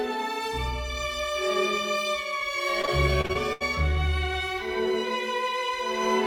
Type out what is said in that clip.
(no speech)